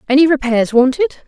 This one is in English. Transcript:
Any repairs wanted?